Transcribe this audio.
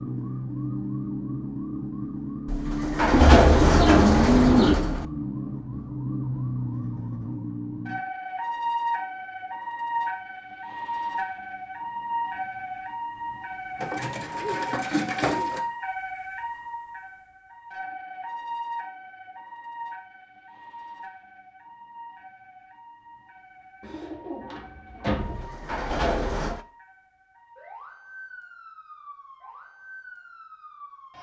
(no speech)